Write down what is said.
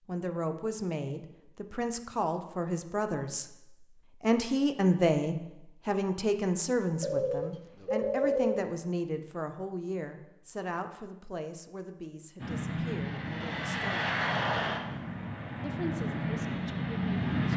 When the robe was made, the Prince called for his brothers. And he and they, having taken servants with them, and everything that was needed for a whole year, set out for the place where the bees had disappeared under the stone. Differences in personage would make